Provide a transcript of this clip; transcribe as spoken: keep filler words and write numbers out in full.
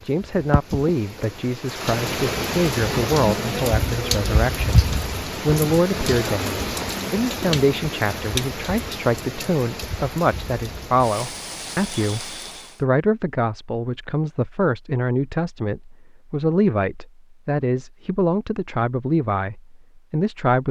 James had not believed that Jesus Christ was the Savior of the world until after his resurrection, when the Lord appeared to him. In this foundation chapter, we have tried to strike the tone of much that is to follow. Matthew, the writer of the Gospel, which comes the first in our New Testament, was a Levite, that is, he belonged to the tribe of Levi, and this tribe